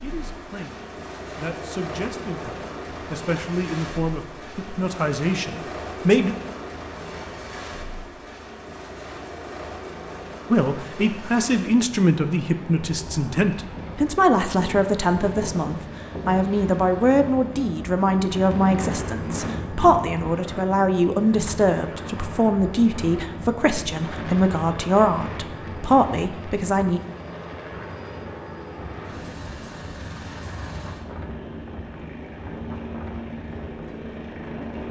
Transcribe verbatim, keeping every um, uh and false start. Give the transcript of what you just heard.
It is claimed that suggestive writing, especially in the form of hypnotization, may be... well, a passive instrument of the hypnotist's intent. Since my last letter of the tenth of this month, I have neither by word nor deed reminded you of my existence, partly in order to allow you undisturbed to perform the duty of a Christian in regard to your aunt, partly because I need...